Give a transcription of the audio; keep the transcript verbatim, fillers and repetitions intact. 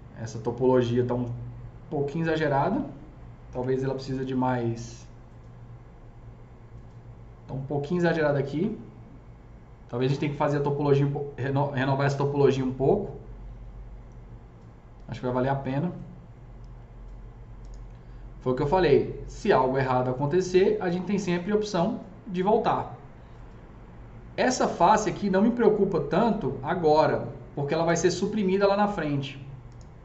essa topologia está um pouquinho exagerada. Talvez ela precise de mais... Está um pouquinho exagerada aqui. Talvez a gente tenha que fazer a topologia, renovar essa topologia um pouco. Acho que vai valer a pena. Foi o que eu falei. Se algo errado acontecer, a gente tem sempre a opção de voltar. Essa face aqui não me preocupa tanto agora, porque ela vai ser suprimida lá na frente.